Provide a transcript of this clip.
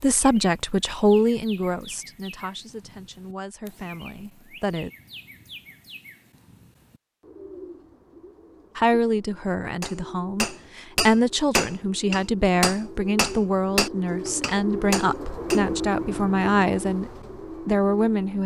The subject which wholly engrossed Natasha's attention was her family, that is, entirely to her and to the home, and the children whom she had to bear, bring into the world, nurse, and bring up, snatched out before my eyes, and there were women who